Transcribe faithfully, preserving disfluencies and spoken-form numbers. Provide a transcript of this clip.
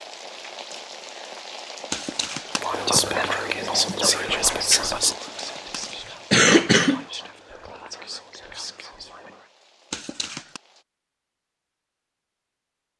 (no speech)